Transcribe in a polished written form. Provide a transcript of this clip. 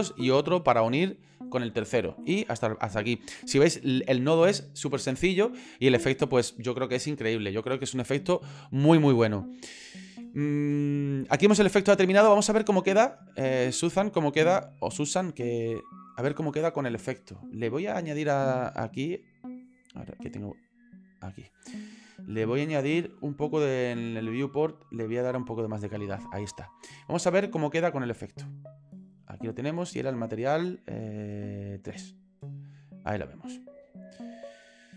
y otro para unir con el tercero. Y hasta aquí. Si veis, el nodo es súper sencillo y el efecto, pues yo creo que es increíble. Yo creo que es un efecto muy, muy bueno. Aquí vemos el efecto ya terminado. Vamos a ver cómo queda Susan, cómo queda, o Susan, que... A ver cómo queda con el efecto. Le voy a añadir aquí... Ahora, que tengo aquí. Le voy a añadir un poco en el viewport. Le voy a dar un poco de más de calidad. Ahí está. Vamos a ver cómo queda con el efecto. Aquí lo tenemos y era el material 3. Ahí lo vemos.